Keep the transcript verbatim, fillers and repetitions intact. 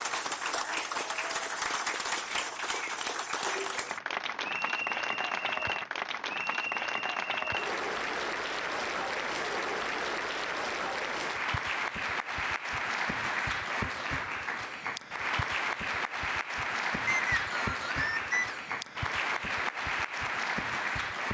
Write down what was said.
(no speech)